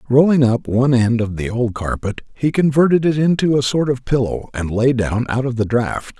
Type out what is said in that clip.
Rolling up one end of the old carpet, he converted it into a sort of pillow and lay down out of the draft.